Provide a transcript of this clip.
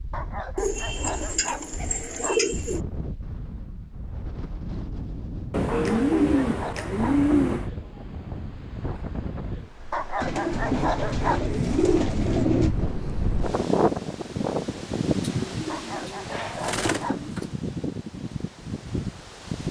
(no speech)